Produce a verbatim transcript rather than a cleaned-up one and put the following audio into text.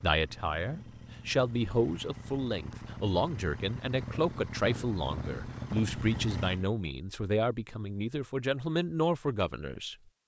Thy attire shall be hose of full length, a long jerkin, and a cloak a trifle longer. Loose breeches by no means, for they are becoming neither for gentlemen nor for governors.